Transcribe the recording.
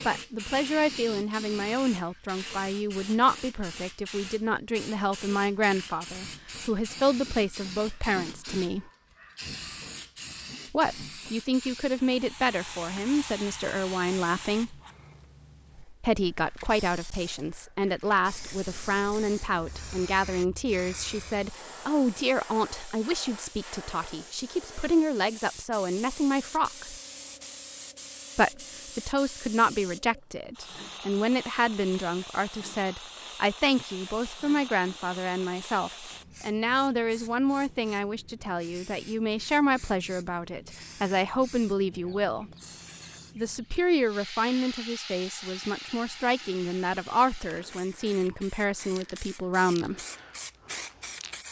But the pleasure I feel in having my own health drunk by you would not be perfect if we did not drink the health of my grandfather, who has filled the place of both parents to me." "What, you think you could have made it better for him?" said Mr. Irwine, laughing. Hetty got quite out of patience, and at last, with a frown and pout, and gathering tears, she said, "Oh, dear aunt, I wish you'd speak to Totty. She keeps putting her legs up so, and messing my frock." But the toast could not be rejected, and when it had been drunk, Arthur said, "I thank you both for my grandfather and myself. And now there is one more thing I wish to tell you, that you may share my pleasure about it, as I hope and believe you will." The superior refinement of his face was much more striking than that of Arthur's when seen in comparison with the people round them.